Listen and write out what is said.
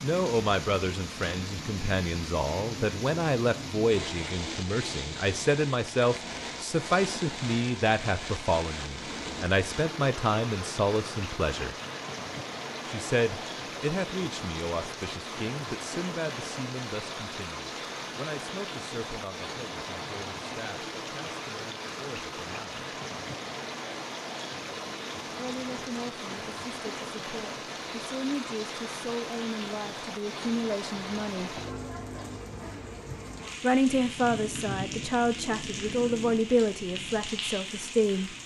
Know, O my brothers and friends and companions all, that when I left voyaging and commercing, I said in myself, Sufficeth me that hath befallen me, and I spent my time in solace and pleasure. She said, It hath reached me, O auspicious king, that Sinbad the seaman thus continued. When I smote the serpent on the head with my golden staff, it cast the man forth of the mountain. Holiness and orphans assisted to support, who soon reduced his sole aim in life to the accumulation of money. Running to her father's side, the child chatted with all the volubility of flattered self-esteem.